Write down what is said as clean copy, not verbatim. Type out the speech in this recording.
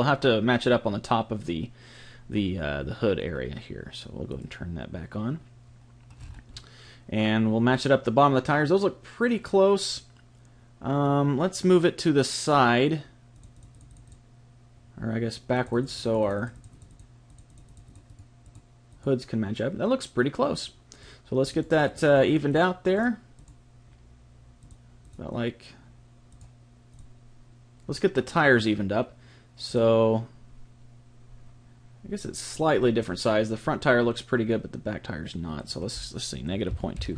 We'll have to match it up on the top of the hood area here. So we'll go ahead and turn that back on. And we'll match it up the bottom of the tires. Those look pretty close. Let's move it to the side. Or I guess backwards so our hoods can match up. That looks pretty close. So let's get that evened out there. About like, let's get the tires evened up. So I guess it's slightly different size. The front tire looks pretty good, but the back tire's not. So let's see, -0.25.